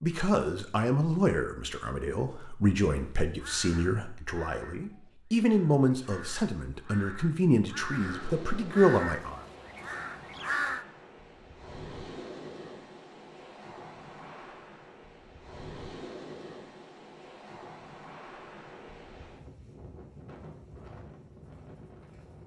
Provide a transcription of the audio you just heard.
Because I am a lawyer, Mr. Armadale, rejoined Pedgift Sr. dryly. Even in moments of sentiment under convenient trees with a pretty girl on my arm.